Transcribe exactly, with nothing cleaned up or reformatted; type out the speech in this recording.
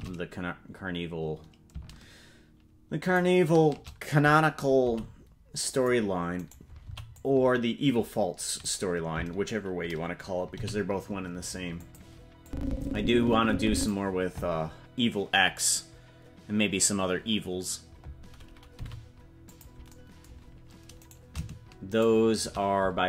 the Car Carnival, the Carnival canonical storyline, or the Evil Faults storyline, whichever way you want to call it, because they're both one and the same. I do want to do some more with uh, Evil X, and maybe some other evils. Those are by